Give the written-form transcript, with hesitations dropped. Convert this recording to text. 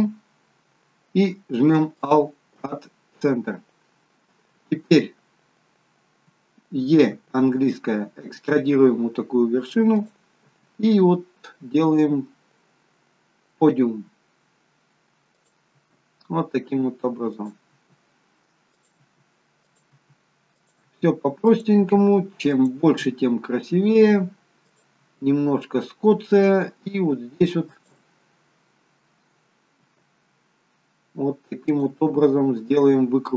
и жмем Alt от центра. Теперь E английская экстрадируем вот такую вершину и вот делаем подиум. Вот таким вот образом. Все по-простенькому. Чем больше, тем красивее. Немножко скоция. И вот здесь вот таким вот образом сделаем выкрутку.